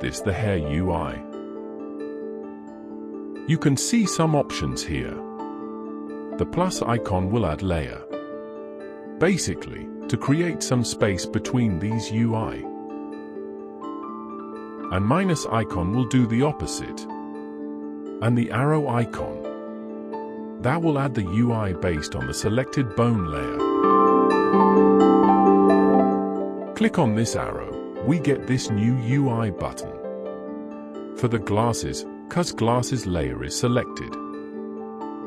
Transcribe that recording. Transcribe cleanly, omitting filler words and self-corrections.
This is the Hair UI. You can see some options here. The plus icon will add layer. Basically, to create some space between these UI. And minus icon will do the opposite. And the arrow icon. That will add the UI based on the selected bone layer. Click on this arrow, we get this new UI button. For the glasses, cuz glasses layer is selected.